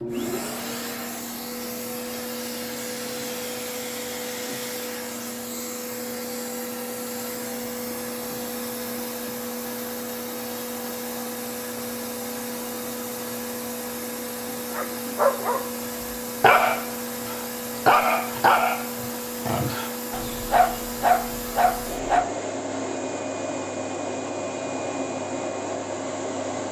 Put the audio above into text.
(no speech)